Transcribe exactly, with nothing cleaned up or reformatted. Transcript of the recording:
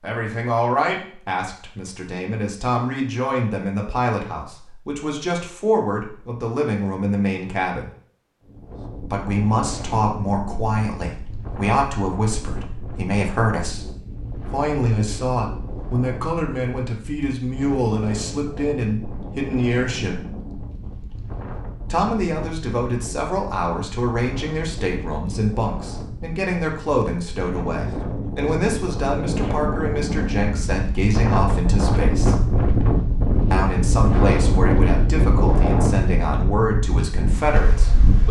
"Everything all right?" asked Mister Damon as Tom rejoined them in the pilot house, which was just forward of the living room in the main cabin. "But we must talk more quietly. We ought to have whispered. He may have heard us." "Finally I saw it, when that colored man went to feed his mule and I slipped in and hid in the airship." Tom and the others devoted several hours to arranging their staterooms and bunks and getting their clothing stowed away. And when this was done, Mister Parker and Mister Jenks sat gazing off into space. Down in some place where he would have difficulty in sending on word to his Confederates,